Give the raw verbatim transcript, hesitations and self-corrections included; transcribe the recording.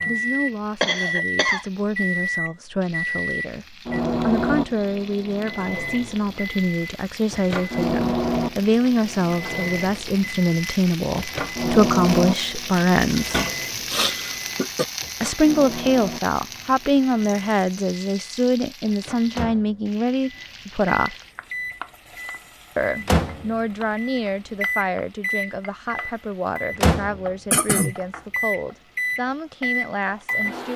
It is no loss of liberty to subordinate ourselves to a natural leader. On the contrary, we thereby seize an opportunity to exercise our freedom, availing ourselves of the best instrument obtainable to accomplish our ends. A sprinkle of hail fell, hopping on their heads as they stood in the sunshine making ready to put off, nor draw near to the fire to drink of the hot pepper water the travelers had brewed against the cold. Some came at last and stood